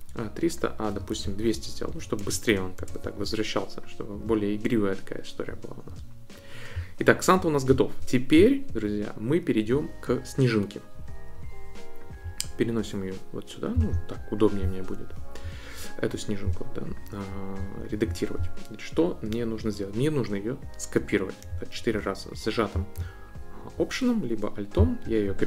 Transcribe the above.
300, допустим, 200 сделал, ну, чтобы быстрее он как бы так возвращался, чтобы более игривая такая история была у нас. Итак, Санта у нас готов. Теперь, друзья, мы перейдем к снежинке. Переносим ее вот сюда, ну, так удобнее мне будет эту снежинку, да, редактировать. Что мне нужно сделать? Мне нужно ее скопировать 4 раза с зажатым Option, либо Alt, я ее копирую.